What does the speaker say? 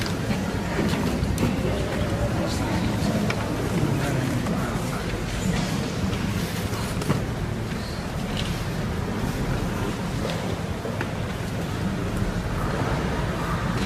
(no speech)